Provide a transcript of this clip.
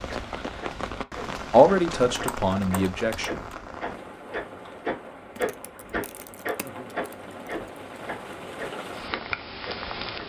already touched upon in the objection.